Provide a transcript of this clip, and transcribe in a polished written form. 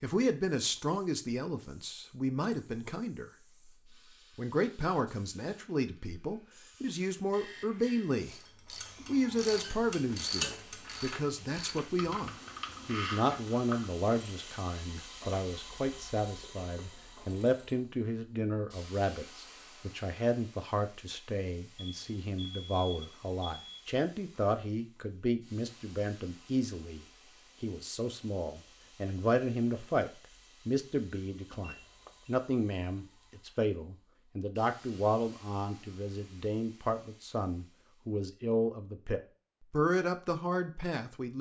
If we had been as strong as the elephants, we might have been kinder. When great power comes naturally to people, it is used more urbanely. We use it as parvenus do, because that's what we are. He is not one of the largest kind, but I was quite satisfied, and left him to his dinner of rabbits, which I hadn't the heart to stay and see him devour alive. Chanty thought he could beat Mr. Bantam easily, he was so small, and invited him to fight. Mr. B. declined. "Nothing, ma'am, it's fatal," and the doctor waddled on to visit Dame Partlet's son, who was ill of the pip. Burr it up the hard path we